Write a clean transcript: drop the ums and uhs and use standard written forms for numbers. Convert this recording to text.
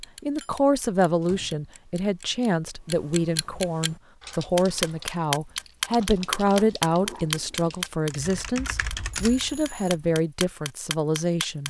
In the course of evolution, it had chanced that wheat and corn, the horse and the cow, had been crowded out in the struggle for existence. We should have had a very different civilization.